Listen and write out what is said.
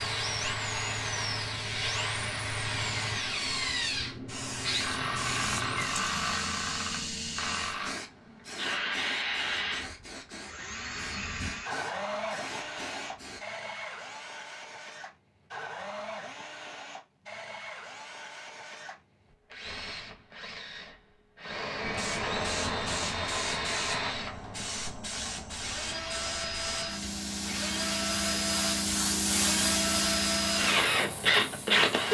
(no speech)